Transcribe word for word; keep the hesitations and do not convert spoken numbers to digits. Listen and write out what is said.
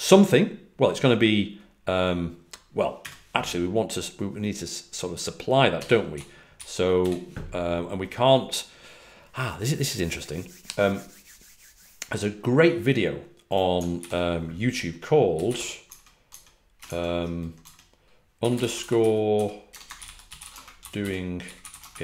something. Well, it's going to be, um, well, actually, we want to, we need to sort of supply that, don't we? So, uh, and we can't, ah, this is, this is interesting. Um, there's a great video on um, YouTube called um, underscore doing